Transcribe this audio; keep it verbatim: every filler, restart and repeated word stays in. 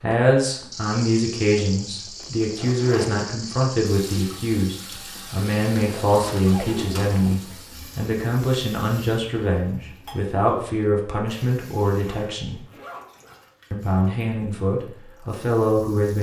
As on these occasions the accuser is not confronted with the accused, a man may falsely impeach his enemy, and accomplish an unjust revenge without fear of punishment or detection. Bound hand and foot, a fellow who has been